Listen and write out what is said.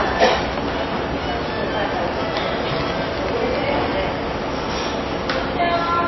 (no speech)